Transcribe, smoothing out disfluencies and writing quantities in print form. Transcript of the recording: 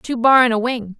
To bar in a wing.